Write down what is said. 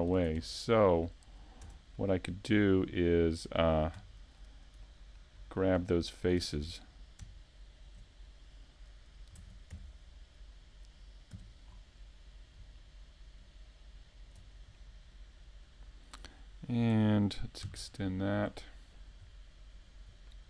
away. So what I could do is grab those faces. And let's extend that.